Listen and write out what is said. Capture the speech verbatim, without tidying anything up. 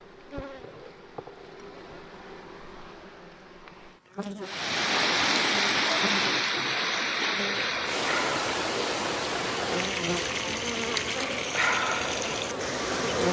(no speech)